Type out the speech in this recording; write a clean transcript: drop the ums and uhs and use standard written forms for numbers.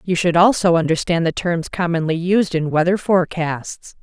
You should also understand the terms commonly used in weather forecasts.